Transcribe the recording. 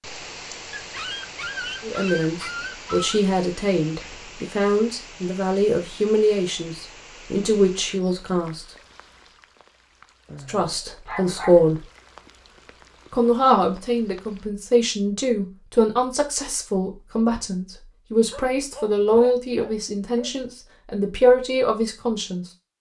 The eminence which he had attained, he found in the valley of humiliations into which he was cast. Trust and scorn. Konohara obtained the compensation due to an unsuccessful combatant. He was praised for the loyalty of his intentions and the purity of his conscience.